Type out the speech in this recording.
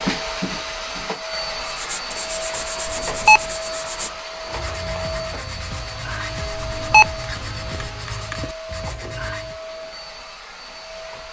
(no speech)